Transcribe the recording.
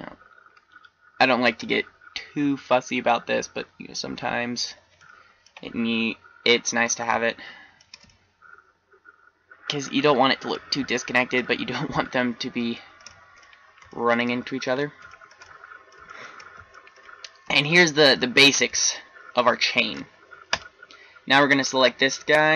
I don't like to get too fussy about this, but you know, sometimes it's nice to have it, because you don't want it to look too disconnected, but you don't want them to be running into each other. And here's the basics of our chain. Now we're going to select this guy.